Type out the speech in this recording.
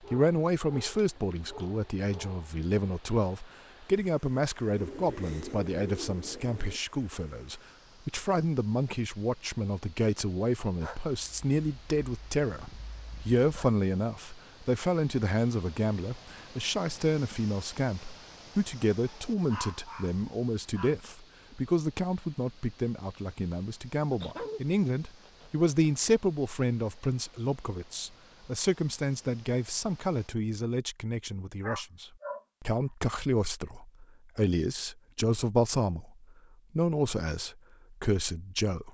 He ran away from his first boarding school at the age of 11 or 12, getting up a masquerade of goblins by the aid of some scampish schoolfellows, which frightened the monkish watchmen of the gates away from their posts, nearly dead with terror. Here, funnily enough, they fell into the hands of a gambler, a shyster and a female scamp, who together tormented them almost to death, because the Count would not pick them out lucky numbers to gamble by. In England, he was the inseparable friend of Prince Lobkowitz, a circumstance that gave some colour to his alleged connection with the Russians. Count Cagliostro, alias Joseph Balsamo, known also as Cursed Joe.